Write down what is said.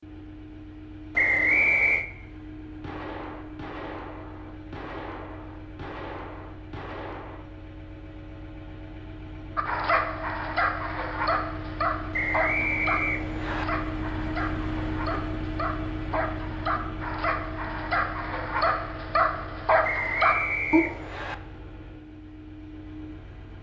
(no speech)